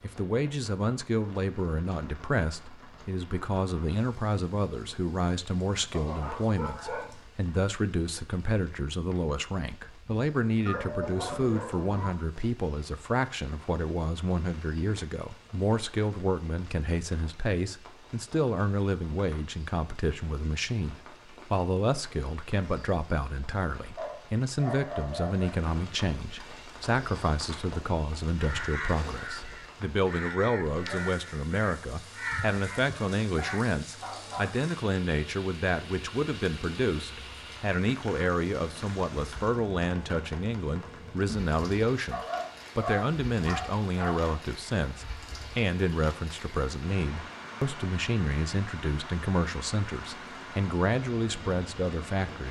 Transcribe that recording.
If the wages of unskilled labor are not depressed, it is because of the enterprise of others who rise to more skilled employments, and thus reduce the competitors of the lowest rank. The labor needed to produce food for 100 people is a fraction of what it was 100 years ago. A more skilled workman can hasten his pace and still earn a living wage in competition with a machine, while the less skilled can but drop out entirely. Innocent victims of an economic change, sacrifices to the cause of industrial progress. The building of railroads in Western America had an effect on English rents identical in nature with that which would have been produced had an equal area of somewhat less fertile land touching England risen out of the ocean, but they're undiminished only in a relative sense, and in reference to present need. Most of machinery is introduced in commercial centers, and gradually spreads to other factories